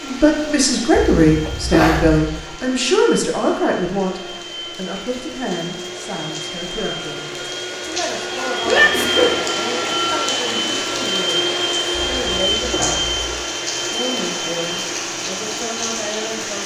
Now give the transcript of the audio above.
But, Mrs. Gregory, stammered Billy, I'm sure Mr. Arkwright would want... An uplifted hand silenced her threatening.